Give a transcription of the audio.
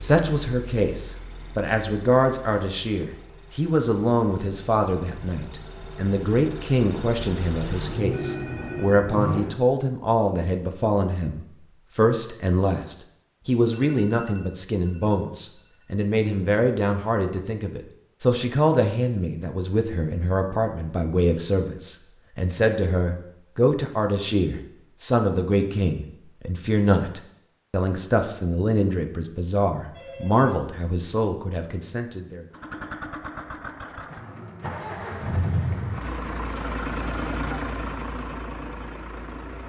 Such was her case, but as regards Ardashir, he was alone with his father that night, and the great king questioned him of his case, whereupon he told him all that had befallen him, first and last. He was really nothing but skin and bones, and it made him very downhearted to think of it. So she called a handmaid that was with her in her apartment by way of service, and said to her, "Go to Ardashir, son of the great king, and fear not." Selling stuffs in the linen draper's bazaar, marveled how his soul could have consented thereto.